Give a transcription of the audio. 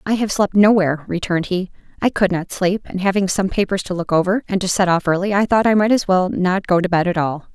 "I have slept nowhere," returned he. "I could not sleep, and having some papers to look over, and to set off early, I thought I might as well not go to bed at all."